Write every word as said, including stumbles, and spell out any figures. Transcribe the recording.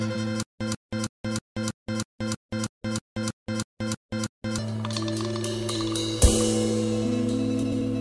(no speech)